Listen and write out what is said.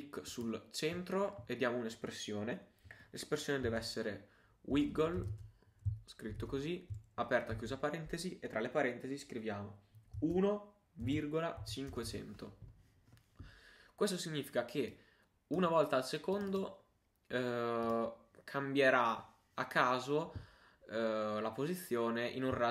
clic sul centro e diamo un'espressione. L'espressione deve essere wiggle, scritto così, aperta chiusa parentesi, e tra le parentesi scriviamo 1,500. Questo significa che una volta al secondo cambierà a caso la posizione in un